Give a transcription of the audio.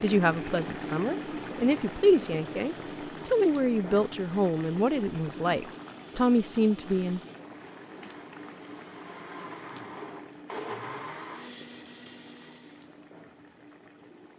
Did you have a pleasant summer? And if you please, Yank-Yank, tell me where you built your home and what it was like. Tommy seemed to be in...